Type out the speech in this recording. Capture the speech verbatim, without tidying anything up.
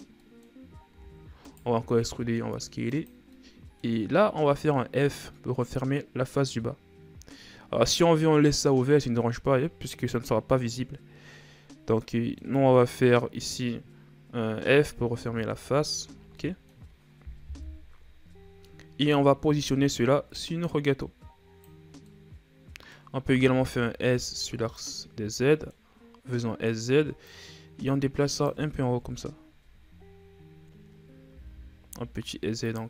On va encore extruder, on va scaler. Et là, on va faire un F pour refermer la face du bas. Alors, si on veut, on laisse ça ouvert, ça ne dérange pas, puisque ça ne sera pas visible. Donc, nous, on va faire ici un F pour refermer la face. Ok. Et on va positionner cela sur notre gâteau. On peut également faire un S sur l'axe des Z. Faisons S Z. Et on déplace ça un peu en haut comme ça. Un petit S Z donc